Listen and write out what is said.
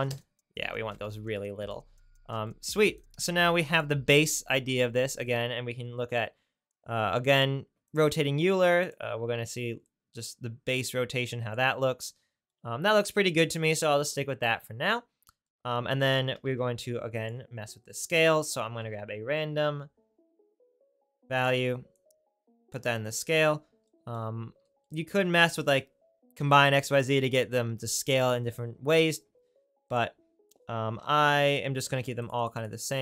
Yeah, we want those really little. Sweet. So now we have the base idea of this again, and we can look at, again, rotating Euler. We're going to see just the base rotation, how that looks. That looks pretty good to me, so I'll just stick with that for now. And then we're going to, again, mess with the scale. So I'm going to grab a random value, put that in the scale. You could mess with, like, combine XYZ to get them to scale in different ways, but I am just going to keep them all kind of the same.